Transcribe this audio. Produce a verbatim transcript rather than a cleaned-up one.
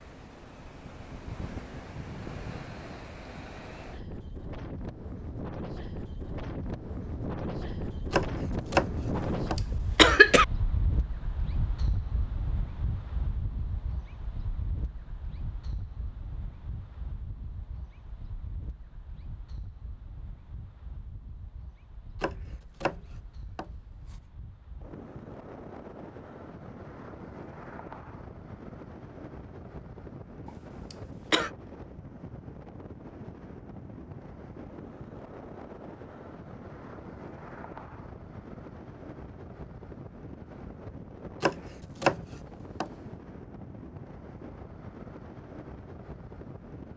(no speech)